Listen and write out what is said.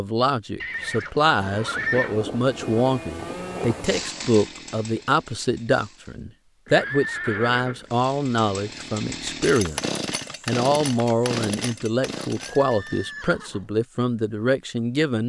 of logic supplies what was much wanted, a textbook of the opposite doctrine, that which derives all knowledge from experience, and all moral and intellectual qualities principally from the direction given